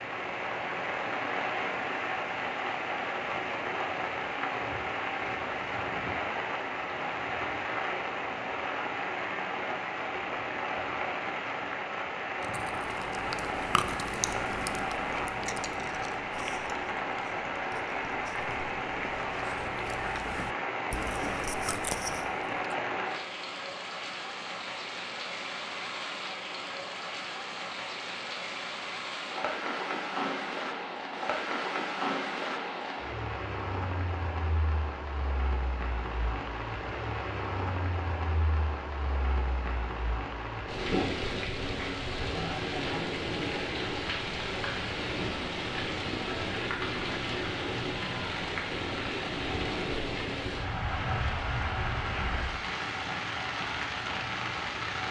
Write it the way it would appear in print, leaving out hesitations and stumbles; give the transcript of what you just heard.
(no speech)